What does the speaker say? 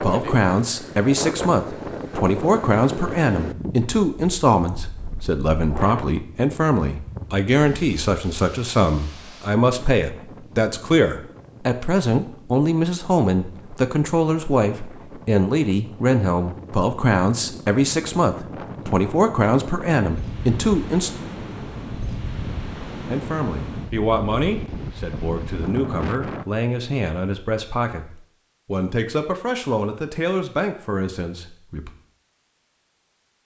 12 crowns every 6 months, 24 crowns per annum, in 2 installments, said Levin promptly and firmly. I guarantee such and such a sum. I must pay it. That's clear. At present, only Mrs. Homan, the controller's wife, and Lady Rehnhelm, 12 crowns every 6 months, 24 crowns per annum, in 2 and firmly. You want money? Said Borg to the newcomer, laying his hand on his breast pocket. One takes up a fresh loan at the Taylor's Bank, for instance,